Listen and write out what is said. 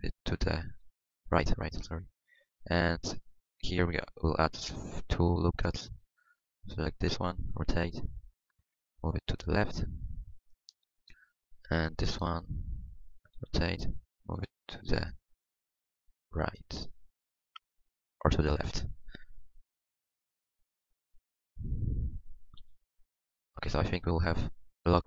it to the right, sorry. And here we will add 2 loop cuts. Select this one, rotate, move it to the left, and this one, rotate, move it to the right or to the left. Okay, so I think we'll have a lot